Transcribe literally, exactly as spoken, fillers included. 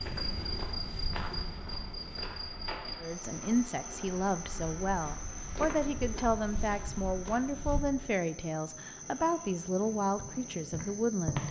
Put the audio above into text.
birds and insects he loved so well, or that he could tell them facts more wonderful than fairy tales about these little wild creatures of the woodland.